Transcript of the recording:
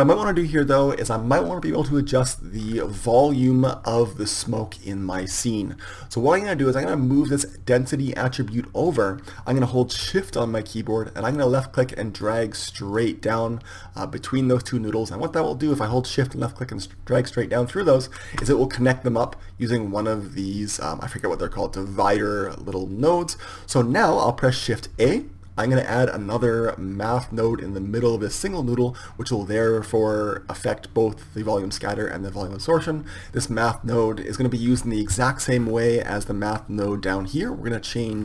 What I might want to do here though is I might want to be able to adjust the volume of the smoke in my scene. So what I'm going to do is I'm going to move this density attribute over. I'm going to hold shift on my keyboard and I'm going to left click and drag straight down between those two noodles. And what that will do if I hold shift and left click and drag straight down through those is it will connect them up using one of these, I forget what they're called, divider little nodes. So now I'll press shift A. I'm going to add another math node in the middle of this single noodle, which will therefore affect both the volume scatter and the volume absorption. This math node is going to be used in the exact same way as the math node down here. We're going to change